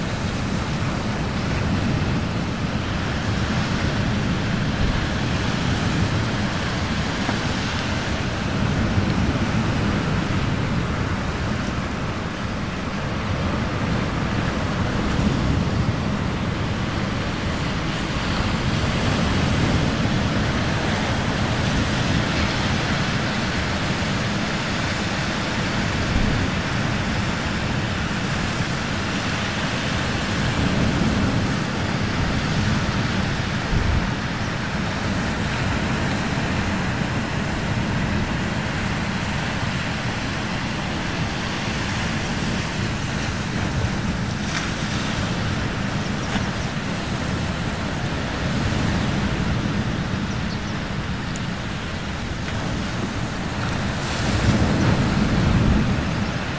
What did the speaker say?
(no speech)